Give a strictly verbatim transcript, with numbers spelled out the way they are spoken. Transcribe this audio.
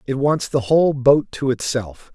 It wants the whole boat to itself.